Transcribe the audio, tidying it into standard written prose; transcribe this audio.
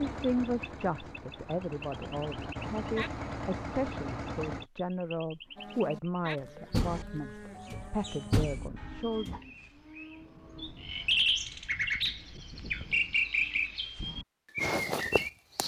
Everything was just as everybody always had it, especially towards General, who admired the apartment, patted Berg on the shoulder.